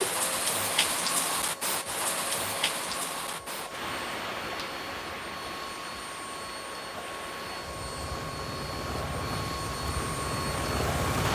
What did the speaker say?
(no speech)